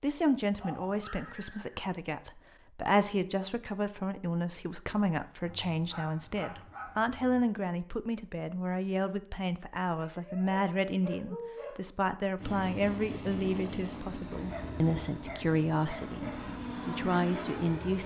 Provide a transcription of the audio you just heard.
This young gentleman always spent Christmas at Kattegat, but as he had just recovered from an illness, he was coming up for a change now instead. Aunt Helen and Granny put me to bed, where I yelled with pain for hours like a mad red Indian, despite their applying every alleviative possible. Innocent curiosity. He tries to induce